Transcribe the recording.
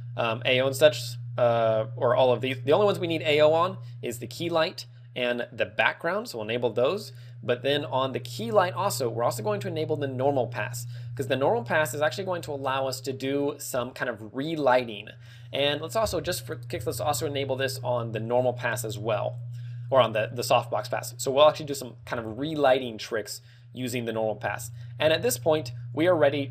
AO and such, or all of these. The only ones we need AO on is the key light and the background, so we'll enable those. But then on the key light also, we're also going to enable the normal pass, because the normal pass is actually going to allow us to do some kind of relighting. And let's also, just for kicks, let's also enable this on the normal pass as well, or on the softbox pass. So we'll actually do some kind of relighting tricks using the normal pass. And at this point, we are ready